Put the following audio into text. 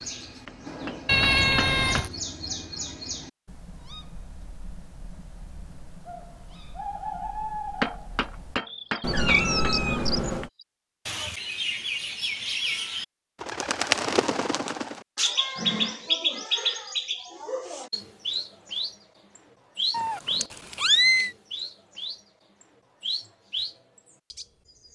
(no speech)